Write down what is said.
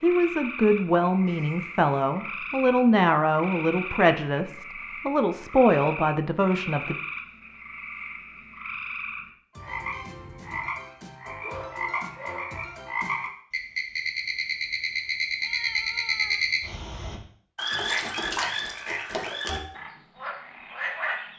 He was a good well meaning fellow, a little narrow, a little prejudiced, a little spoiled by the devotion of the